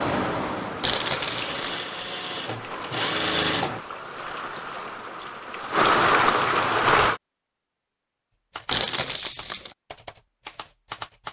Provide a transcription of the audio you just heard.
(no speech)